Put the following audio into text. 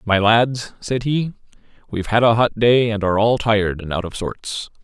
"My lads," said he, "we've had a hot day and are all tired and out of sorts.